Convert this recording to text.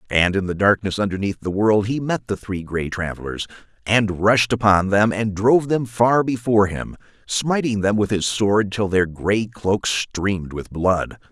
And in the darkness underneath the world he met the 3 gray travelers, and rushed upon them, and drove them far before him, smiting them with his sword till their gray cloaks streamed with blood.